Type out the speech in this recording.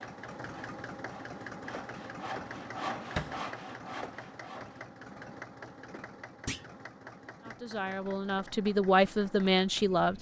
Not desirable enough to be the wife of the man she loved.